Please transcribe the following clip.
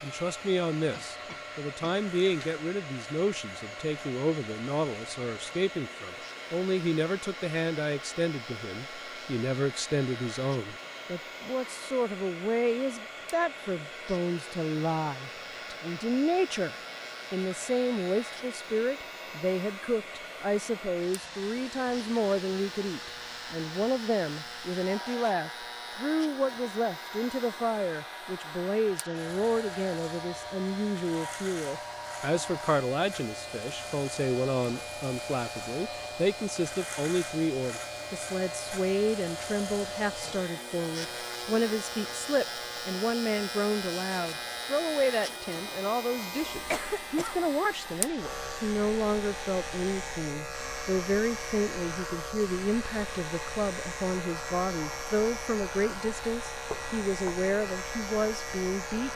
And trust me on this. For the time being, get rid of these notions of taking over the Nautilus or escaping from it. Only he never took the hand I extended to him. He never extended his own. But what sort of a way is that for Bones to lie? Tainting nature. In the same wasteful spirit, they had cooked, I suppose, 3 times more than we could eat. And one of them, with an empty laugh, threw what was left into the fire, which blazed and roared again over this unusual fuel. As for cartilaginous fish, Conseil went on unflappably, they consist of only 3 orders. The sled swayed and trembled, half started forward. One of his feet slipped, and one man groaned aloud. Throw away that tent and all those dishes. Who's going to wash them anyway? He no longer felt anything, though very faintly he could hear the impact of the club upon his body. Though from a great distance he was aware that he was being beaten.